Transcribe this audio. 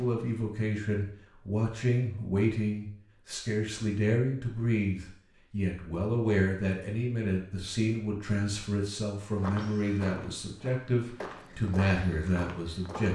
of evocation, watching, waiting, scarcely daring to breathe, yet well aware that any minute the scene would transfer itself from memory that was subjective to matter that was objective.